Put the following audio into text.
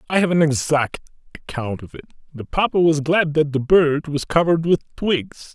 I have an exact account of it. The papa was glad that the bird was covered with twigs.